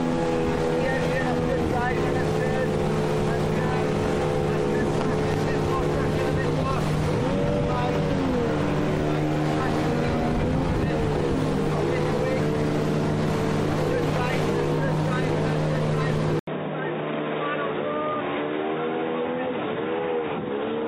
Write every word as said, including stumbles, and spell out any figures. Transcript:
(no speech)